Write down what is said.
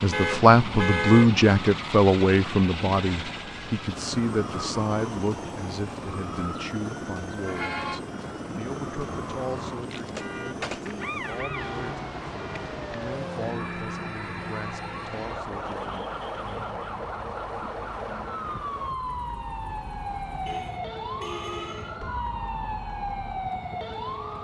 As the flap of the blue jacket fell away from the body, he could see that the side looked as if it had been chewed by wolves. He overtook the tall soldier and all the way. He leaned forward presently and grasped the tall soldier's hand.